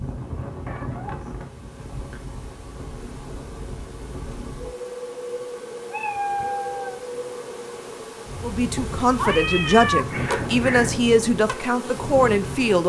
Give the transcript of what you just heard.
Will be too confident in judging, even as he is who doth count the corn in field